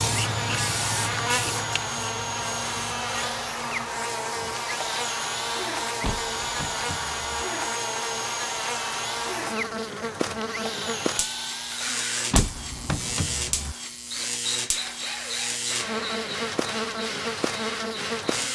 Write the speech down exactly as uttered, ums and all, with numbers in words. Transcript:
(no speech)